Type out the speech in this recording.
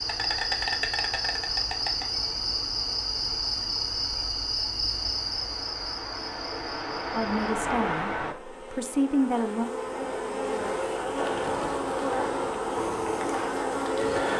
Ordinary stone, perceiving that a